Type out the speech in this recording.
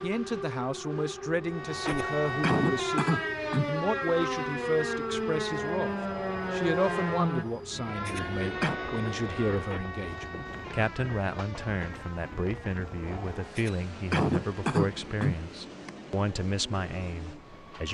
He entered the house almost dreading to see her whom he was seeking. In what way should he first express his wrath? She had often wondered what sign he would make when he should hear of her engagement. Captain Rattlin turned from that brief interview with a feeling he had never before experienced, one to miss my aim.